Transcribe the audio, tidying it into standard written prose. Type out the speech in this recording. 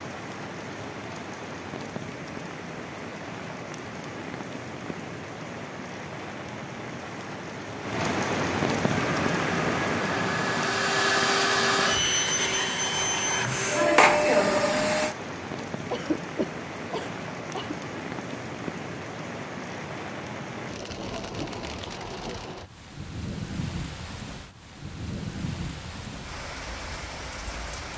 (no speech)